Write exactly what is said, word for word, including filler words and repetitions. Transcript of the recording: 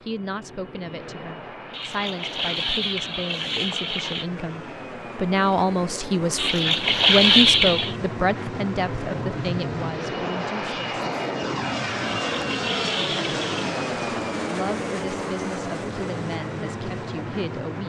He had not spoken of it to her, silenced by the piteous bane of insufficient income. But now almost he was free. When he spoke, the breadth and depth of the thing it was would induce it. Love for this business of killing men has kept you hid a week.